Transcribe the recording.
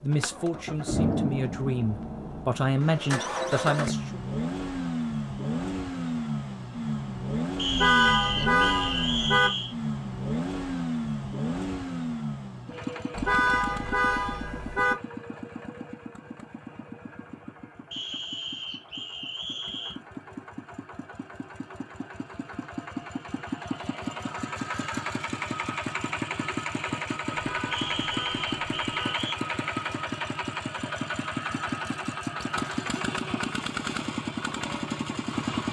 The misfortune seemed to me a dream, but I imagined that I must...